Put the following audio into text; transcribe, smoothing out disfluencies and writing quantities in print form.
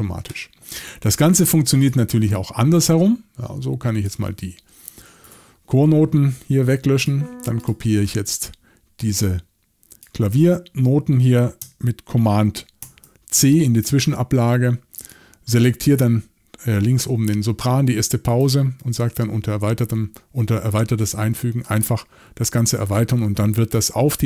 automatisch. Das Ganze funktioniert natürlich auch andersherum. Ja, so kann ich jetzt mal die Chornoten hier weglöschen. Dann kopiere ich jetzt diese Klaviernoten hier mit Command C in die Zwischenablage. Selektiere dann links oben den Sopran, die erste Pause und sage dann unter erweitertes Einfügen einfach das Ganze erweitern und dann wird das auf die